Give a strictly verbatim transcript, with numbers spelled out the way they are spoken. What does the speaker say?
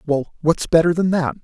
Well, what's better than that?